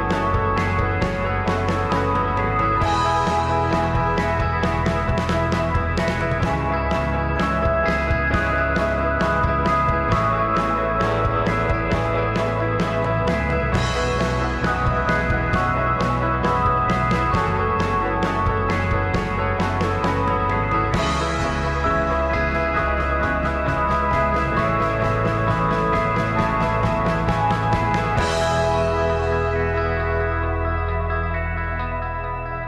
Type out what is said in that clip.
(no speech)